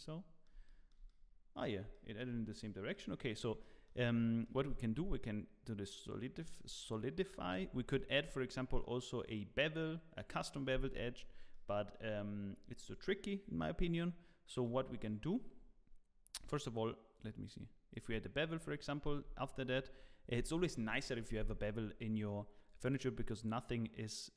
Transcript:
So, yeah, it added in the same direction. Okay, so what we can do, we can do this solidify. We could add, for example, also a bevel, a custom beveled edge, but it's too tricky in my opinion. So what we can do, first of all, let me see. If we add a bevel, for example, after that, it's always nicer if you have a bevel in your furniture because nothing is